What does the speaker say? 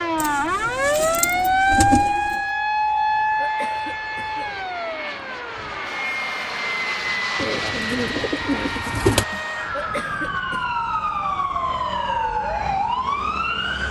(no speech)